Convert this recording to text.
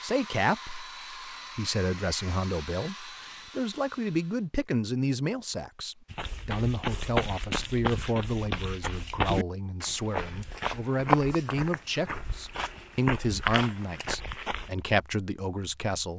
"Say, Cap," he said, addressing Hondo Bill, "there's likely to be good pickings in these mail sacks." Down in the hotel office, 3 or 4 of the laborers were growling and swearing over a belated game of checkers. With his armed knights, and captured the ogre's castle